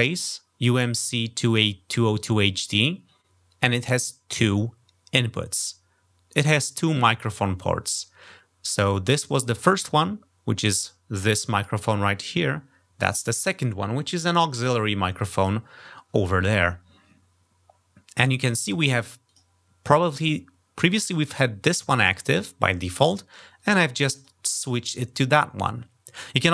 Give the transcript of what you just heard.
interface, UMC28202HD, and it has 2 inputs. It has 2 microphone ports. So this was the first one, which is this microphone right here. That's the second one, which is an auxiliary microphone over there. And you can see we have previously we've had this one active by default, and I've just switched it to that one. You can